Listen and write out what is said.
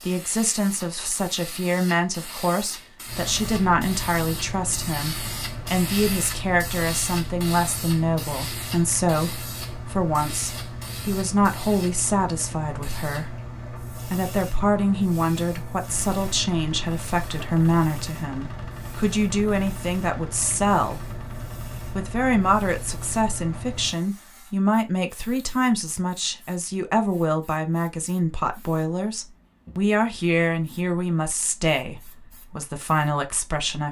The existence of such a fear meant, of course, that she did not entirely trust him, and viewed his character as something less than noble, and so, for once, he was not wholly satisfied with her, and at their parting he wondered what subtle change had affected her manner to him. "Could you do anything that would sell?" "With very moderate success in fiction, you might make 3 times as much as you ever will by magazine pot-boilers." "We are here, and here we must stay," was the final expression I